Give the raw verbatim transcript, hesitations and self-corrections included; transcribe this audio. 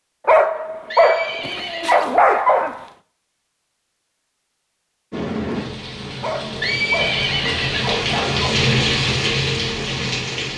(no speech)